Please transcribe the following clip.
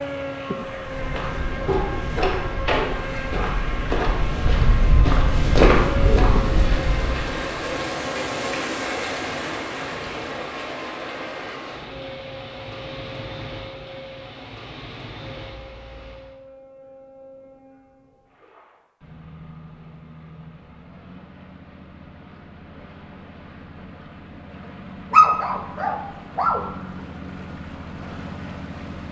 (no speech)